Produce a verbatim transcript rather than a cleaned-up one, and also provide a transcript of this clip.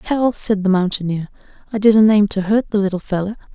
"Hell," said the mountaineer, "I didn't aim to hurt the little feller.